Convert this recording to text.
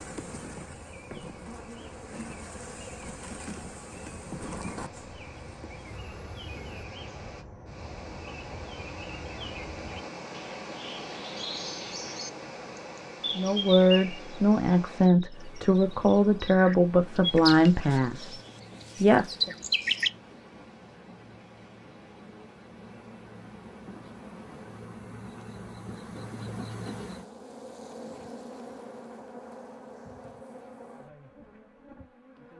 No word, no accent to recall the terrible but sublime past. Yes.